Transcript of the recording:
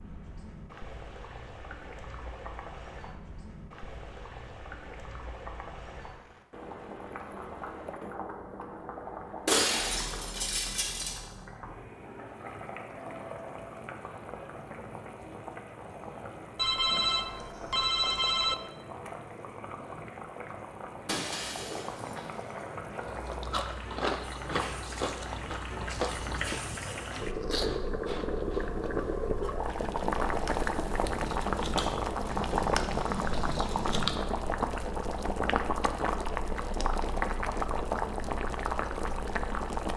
(no speech)